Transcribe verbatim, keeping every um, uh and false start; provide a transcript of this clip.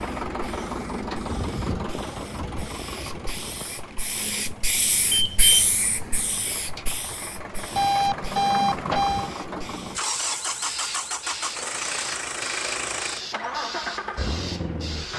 (no speech)